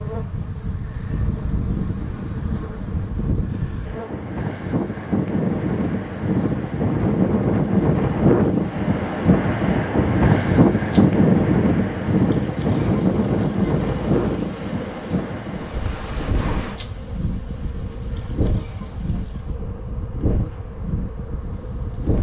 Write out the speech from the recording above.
(no speech)